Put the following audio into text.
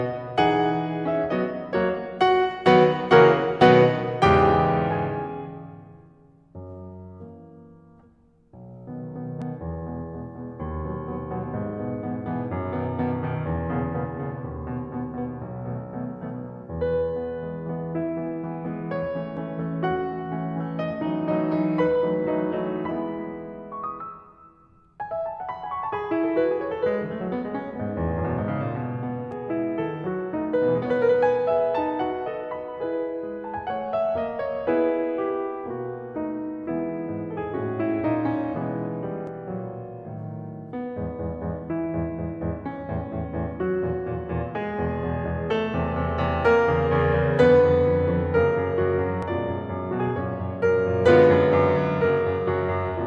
(no speech)